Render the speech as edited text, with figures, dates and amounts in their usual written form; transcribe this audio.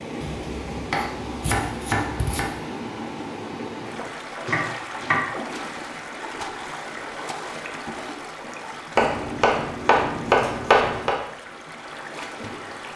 (no speech)